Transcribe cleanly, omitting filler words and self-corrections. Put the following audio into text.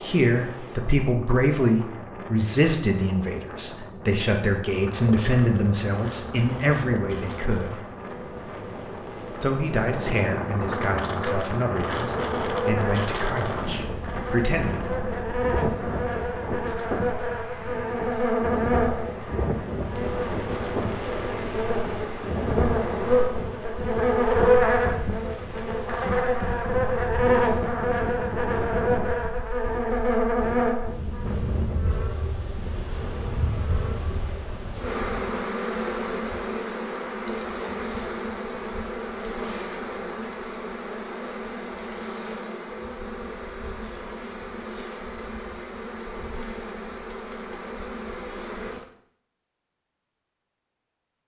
Here, the people bravely resisted the invaders. They shut their gates and defended themselves in every way they could. So he dyed his hair and disguised himself in other ways, and went to Carthage, pretending.